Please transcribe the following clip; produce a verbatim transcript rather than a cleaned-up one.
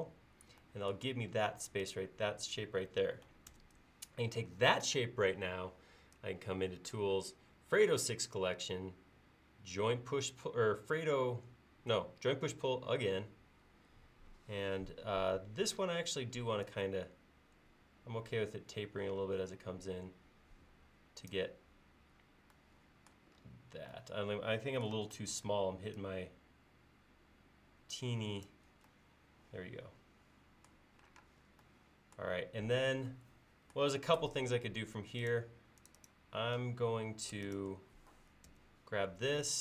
and they'll give me that space right, that shape right there. I can take that shape right now, I can come into Tools, Fredo six collection, joint push pull, or Fredo, no, joint push pull again. And uh, this one I actually do want to kind of, I'm okay with it tapering a little bit as it comes in to get that. I, I think I'm a little too small. I'm hitting my teeny, there you go. All right, and then, well, there's a couple things I could do from here. I'm going to grab this